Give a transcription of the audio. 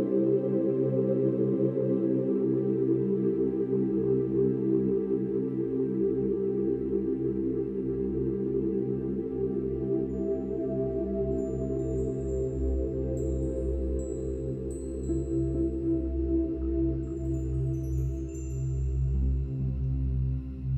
(no speech)